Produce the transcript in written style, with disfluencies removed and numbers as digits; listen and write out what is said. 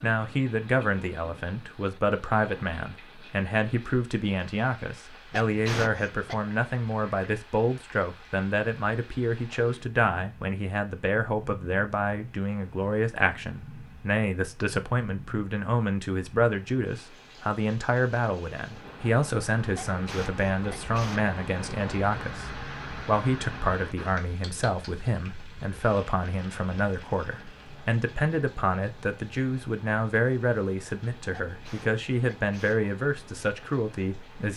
Now he that governed the elephant was but a private man, and had he proved to be Antiochus, Eleazar had performed nothing more by this bold stroke than that it might appear he chose to die when he had the bare hope of thereby doing a glorious action. Nay, this disappointment proved an omen to his brother Judas how the entire battle would end. He also sent his sons with a band of strong men against Antiochus, while he took part of the army himself with him, and fell upon him from another quarter, and depended upon it that the Jews would now very readily submit to her, because she had been very averse to such cruelty as